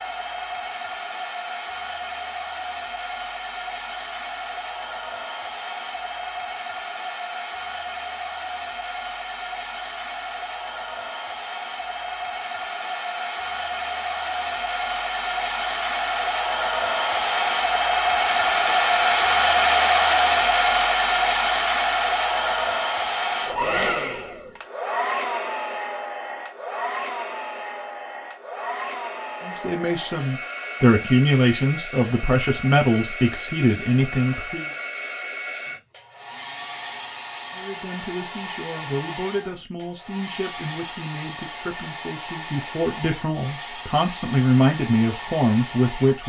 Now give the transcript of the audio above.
They May 7th, their accumulations of the precious metals exceeded anything previously. We returned to the seashore, where we boarded a small steamship in which we made the trip in safety to Fort de France. Constantly reminded me of forms with which